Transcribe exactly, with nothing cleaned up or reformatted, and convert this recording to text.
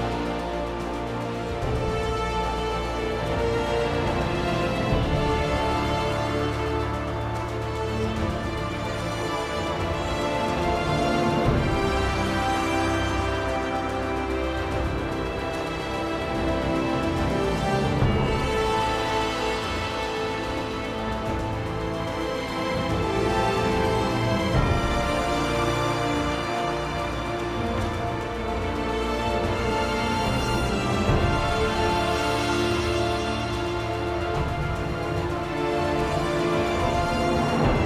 (no speech)